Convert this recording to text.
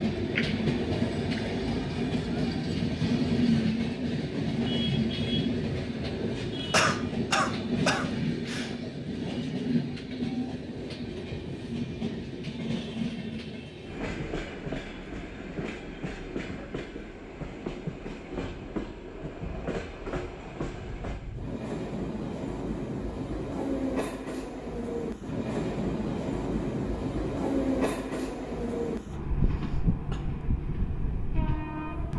(no speech)